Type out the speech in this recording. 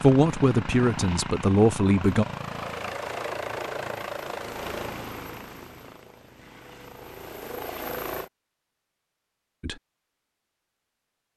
For what were the Puritans but the lawfully begotten?